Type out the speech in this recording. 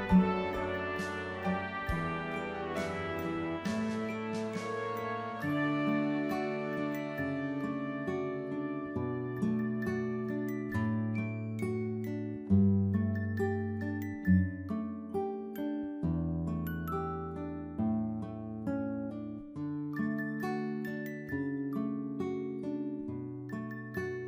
(no speech)